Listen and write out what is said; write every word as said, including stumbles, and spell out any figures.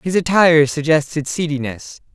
His attire suggested seediness,